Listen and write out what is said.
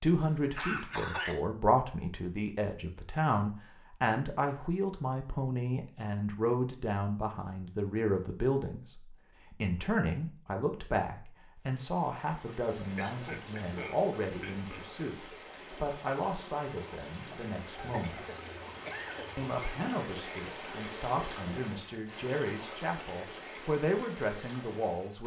200 feet, therefore, brought me to the edge of the town, and I wheeled my pony and rode down behind the rear of the buildings. In turning, I looked back and saw half a dozen mounted men already in pursuit, but I lost sight of them the next moment. I came up Hanover Street and stopped under Mr. Gerry's chapel, where they were dressing the walls